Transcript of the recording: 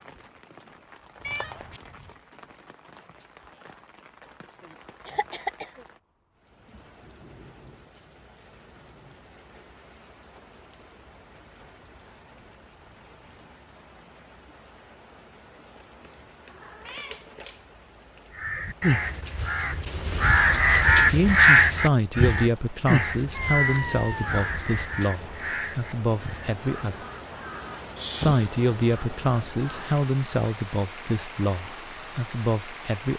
The ancient society of the upper classes held themselves above this law, as above every other. Society of the upper classes held themselves above this law, as above every